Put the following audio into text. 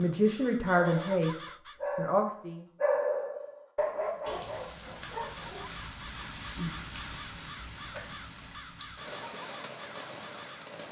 The magician retired in haste, and Augustine